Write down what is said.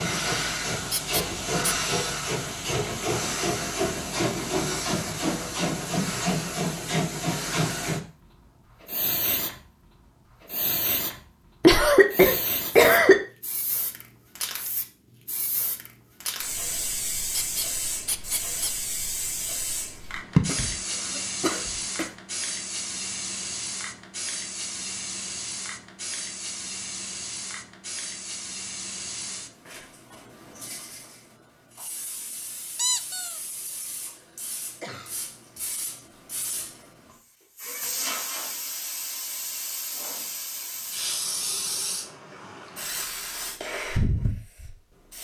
(no speech)